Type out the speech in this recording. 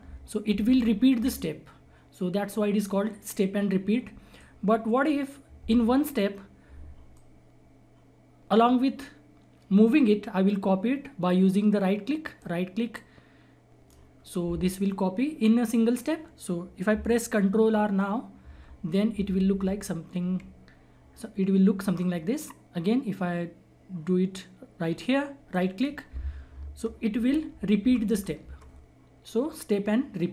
So it will repeat the step. So that's why it is called step and repeat. But what if in one step, along with moving it, I will copy it by using the right click. So this will copy in a single step. So if I press Ctrl R now, then it will look like something. So it will look something like this. Again, if I do it right here, right click, so it will repeat the step. So step and repeat.